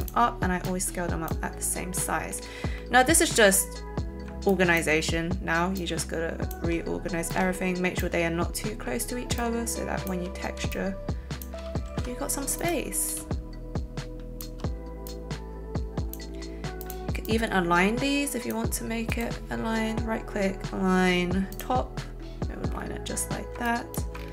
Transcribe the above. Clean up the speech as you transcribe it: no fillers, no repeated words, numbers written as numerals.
up, and I always scale them up at the same size. Now this is just organization. Now you just gotta reorganize everything, make sure they are not too close to each other so that when you texture you got some space. You could even align these if you want to make it align. Right click, align top, it would align it just like that.